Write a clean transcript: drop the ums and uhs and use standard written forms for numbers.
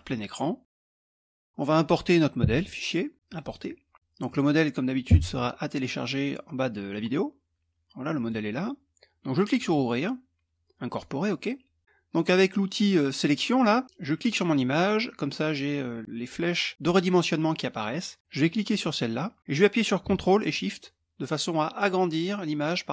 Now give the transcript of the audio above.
plein écran. On va importer notre modèle, fichier, importer. Donc le modèle, comme d'habitude, sera à télécharger en bas de la vidéo. Voilà, le modèle est là. Donc je clique sur ouvrir, incorporer, ok. Donc avec l'outil sélection là, je clique sur mon image, comme ça j'ai les flèches de redimensionnement qui apparaissent. Je vais cliquer sur celle-là, et je vais appuyer sur CTRL et SHIFT, de façon à agrandir l'image par